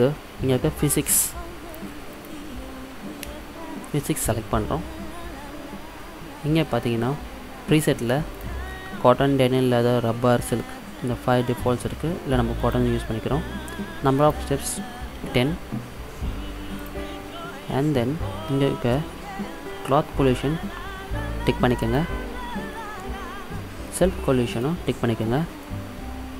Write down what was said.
இங்கே இருக்க physics select பண்ணுறோம். இங்கே பார்த்தீங்கன்னா ப்ரீசெட்டில் cotton, denim, leather, rubber, silk இந்த 5 டிஃபால்ட்ஸ் இருக்குது. இல்லை நம்ம காட்டன் யூஸ் பண்ணிக்கிறோம். Number of steps 10. And then இங்கே இருக்க கிளாத் கொல்யூஷன் டிக் பண்ணிக்கோங்க, செல்ஃப் கொல்யூஷனும் டிக் பண்ணிக்கோங்க.